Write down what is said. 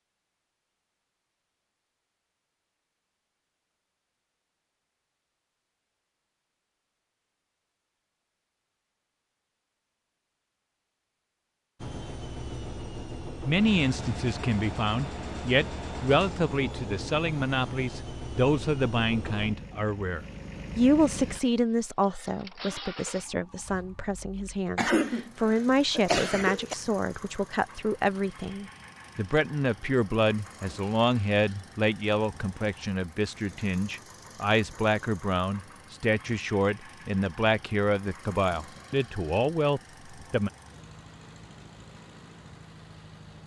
Many instances can be found, yet relatively to the selling monopolies, those of the buying kind are rare. You will succeed in this also, whispered the Sister of the Sun, pressing his hand, for in my ship is a magic sword which will cut through everything. The Breton of pure blood has a long head, light yellow complexion of bistre tinge, eyes black or brown, stature short, and the black hair of the Cabile. To all wealth,